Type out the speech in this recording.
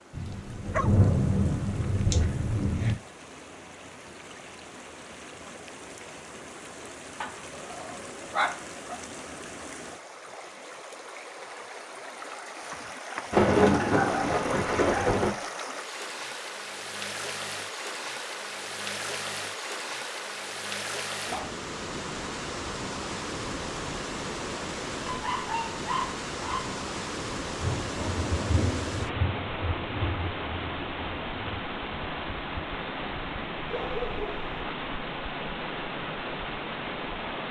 (no speech)